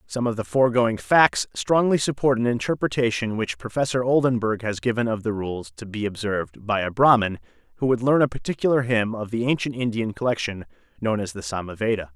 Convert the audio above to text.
Some of the foregoing facts strongly support an interpretation which Professor Oldenburg has given of the rules to be observed by a Brahmin who would learn a particular hymn of the ancient Indian collection known as the Samaveda.